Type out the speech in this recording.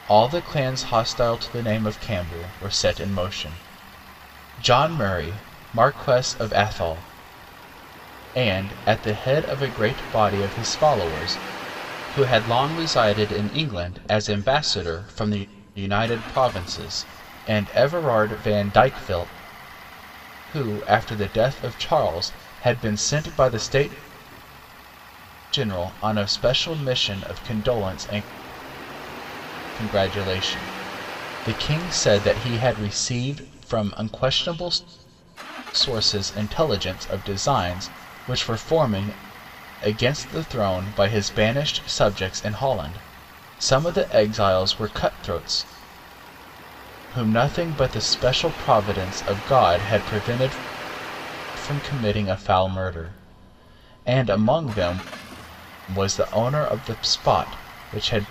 All the clans hostile to the name of Campbell were set in motion. John Murray, Marquess of Atholl, and, at the head of a great body of his followers, who had long resided in England as ambassador from the United Provinces, and Everard van Dykvelt, who, after the death of Charles, had been sent by the States General on a special mission of condolence and congratulation. The king said that he had received from unquestionable sources intelligence of designs which were forming against the throne by his banished subjects in Holland. Some of the exiles were cutthroats, whom nothing but the special providence of God had prevented from committing a foul murder, and among them was the owner of the spot which had